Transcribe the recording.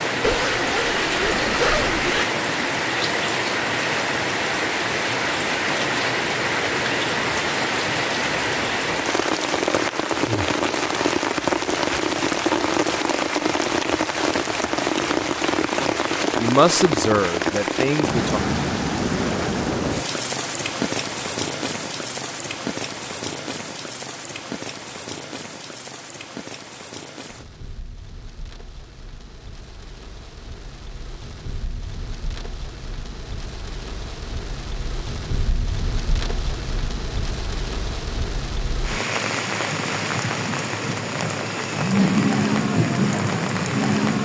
You must observe that things which are...